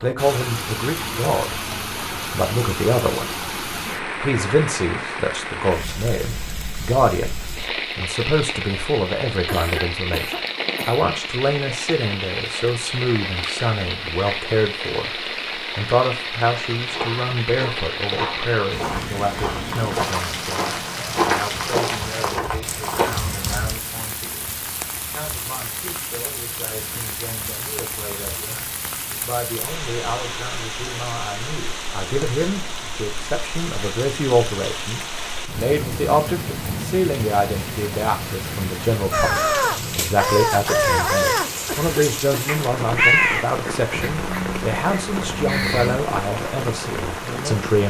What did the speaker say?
They call him the Greek god. But look at the other one. He's Vinci, that's the god's name, Guardian, and supposed to be full of every kind of information. I watched Lena sitting there, so smooth and sunny and well cared for, and thought of how she used to run barefoot over the prairie until after the snowstorm fell, and how frozen there would chase her down and round cornfields. Count of Monte Cristo, which I had seen James O'Neill play that year, is by the only Alexandre Dumas I knew. I give it him, with the exception of a very few alterations, made with the object of concealing the identity of the actress from the general public, exactly as it came from me. One of these gentlemen was, I think, without exception, the handsomest young fellow I have ever seen. It's in